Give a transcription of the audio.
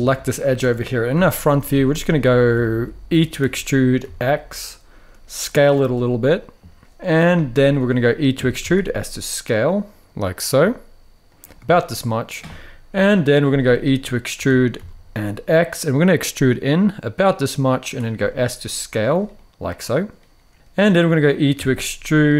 select this edge over here. In our front view, we're just going to go E to extrude X, scale it a little bit, and then we're going to go E to extrude, S to scale, like so, about this much. And then we're going to go E to extrude and X, and we're going to extrude in about this much, and then go S to scale, like so. And then we're going to go E to extrude